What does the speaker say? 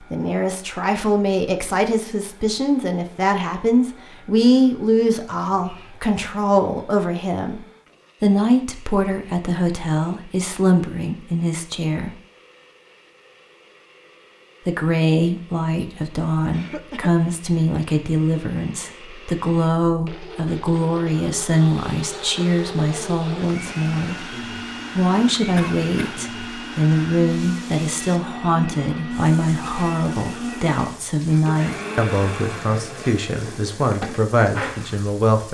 The merest trifle may excite his suspicions, and if that happens, we lose all control over him. The night porter at the hotel is slumbering in his chair. The gray light of dawn comes to me like a deliverance. The glow of the glorious sunrise cheers my soul once more. Why should I wait in the room that is still haunted by my horrible doubts of the night? The Constitution is one to provide for general welfare.